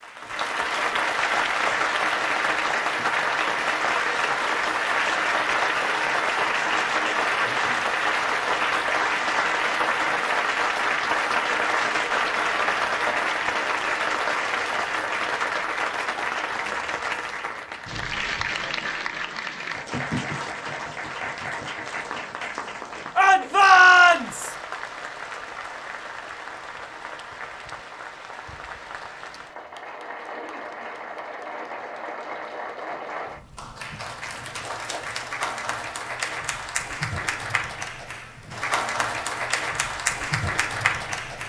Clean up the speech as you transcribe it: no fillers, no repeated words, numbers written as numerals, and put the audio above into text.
(no speech)